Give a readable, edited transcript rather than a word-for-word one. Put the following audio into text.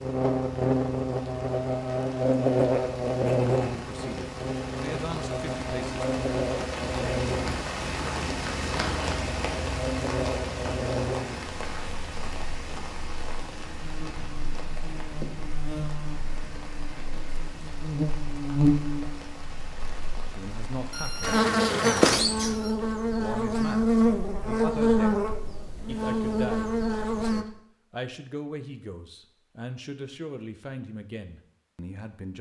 I should go where he goes, and should assuredly find him again. He had been